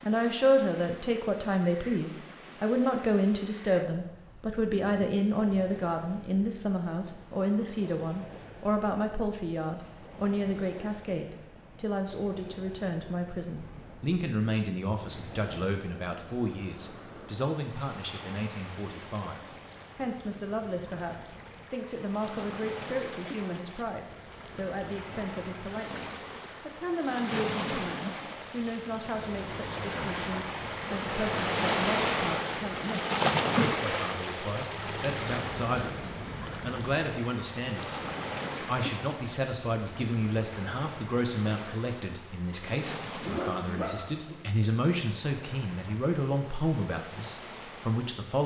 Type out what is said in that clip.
And I assured her, that, take what time they pleased, I would not go in to disturb them; but would be either in or near the garden, in this summer house, or in the cedar one, or about my poultry yard, or near the great cascade, till I was ordered to return to my prison. Lincoln remained in the office with Judge Logan about 4 years, dissolving partnership in 1845. Hence Mr. Lovelace, perhaps, thinks it the mark of a great spirit to humour his pride, though at the expense of his politeness. But can the man be a gentleman who knows not how to make such distinctions as a person of that moderate parts cannot make? Of course, my father replied. That's about the size of it. And I'm glad if you understand it. I should not be satisfied with giving you less than half the gross amount collected in this case, my father insisted, and his emotions so keen that he wrote a long poem about this, from which the following